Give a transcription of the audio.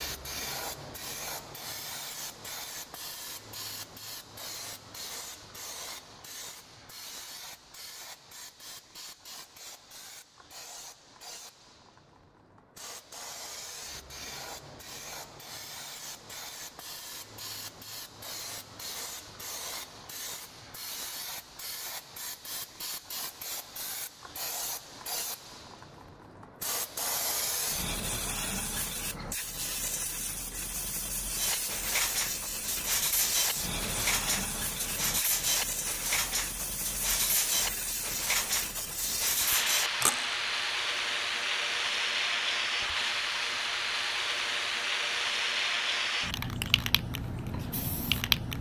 (no speech)